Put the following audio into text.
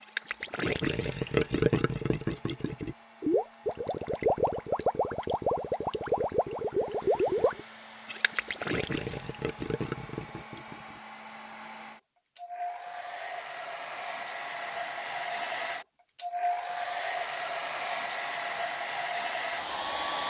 (no speech)